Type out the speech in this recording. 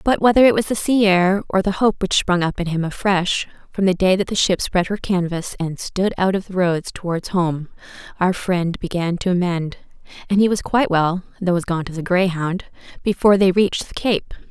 But whether it was the sea air or the hope which sprung up in him afresh, from the day that the ship spread her canvas and stood out of the roads towards home, our friend began to amend, and he was quite well, though as gaunt as a greyhound, before they reached the Cape.